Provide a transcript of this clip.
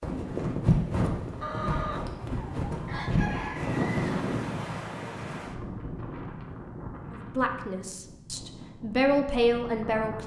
Blackness. Beryl pale and beryl